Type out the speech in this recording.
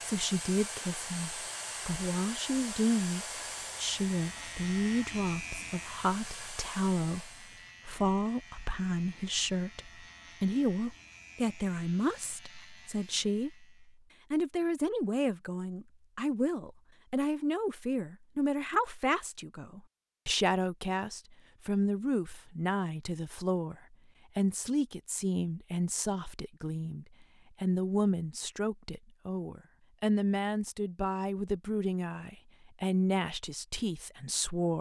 So she did kiss him, but while she was doing it, she let 3 drops of hot tallow fall upon his shirt, and he awoke. "Get there I must," said she, "and if there is any way of going, I will, and I have no fear, no matter how fast you go." Shadow cast from the roof nigh to the floor, and sleek it seemed, and soft it gleamed, and the woman stroked it o'er. And the man stood by with a brooding eye, and gnashed his teeth and swore.